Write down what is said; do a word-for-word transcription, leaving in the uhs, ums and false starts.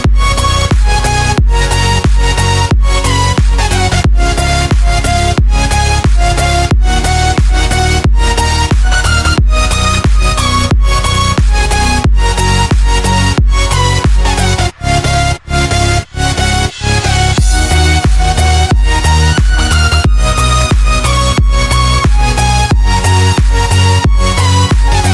(no speech)